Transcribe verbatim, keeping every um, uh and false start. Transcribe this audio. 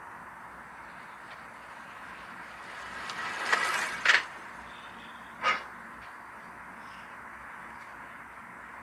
(no speech)